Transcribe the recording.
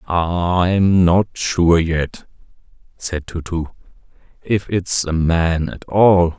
"I'm not sure yet," said Tutu. "If it's a man at all,